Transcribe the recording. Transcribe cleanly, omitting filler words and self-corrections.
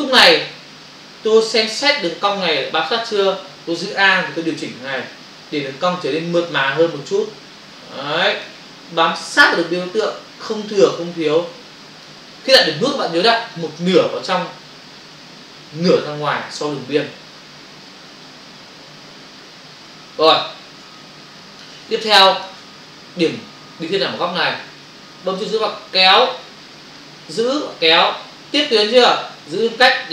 Lúc này tôi xem xét đường cong này bám sát chưa, tôi giữ A thì tôi điều chỉnh này để đường cong trở nên mượt mà hơn một chút. Đấy, bám sát được đối tượng, không thừa không thiếu. Khi đặt điểm nút bạn nhớ đặt một nửa vào trong, nửa ra ngoài sau đường biên. Rồi, tiếp theo điểm đi thiên ở góc này, bấm chuột giữ và kéo, giữ kéo, tiếp tuyến chưa, giữ cách